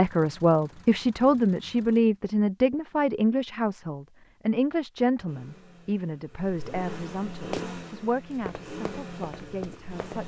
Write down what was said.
decorous world if she told them that she believed that in a dignified English household, an English gentleman, even a deposed heir presumptive, was working out a subtle plot against her such